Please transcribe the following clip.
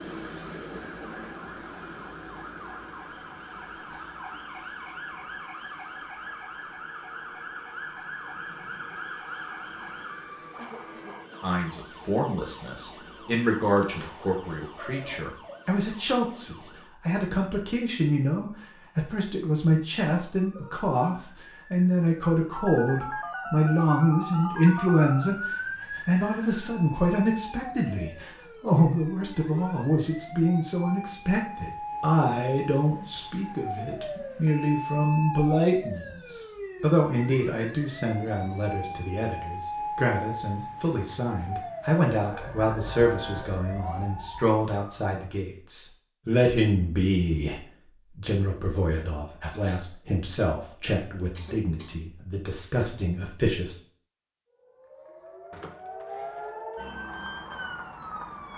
Kinds of formlessness in regard to the corporeal creature. I was at Schultz's. I had a complication, you know. At first it was my chest and a cough, and then I caught a cold, my lungs and influenza, and all of a sudden, quite unexpectedly. Oh, the worst of all was its being so unexpected. I don't speak of it merely from politeness. Although indeed I do send round letters to the editors, gratis and fully signed. I went out while the service was going on and strolled outside the gates. Let him be. General Pervoyedov at last himself checked with dignity the disgusting officious.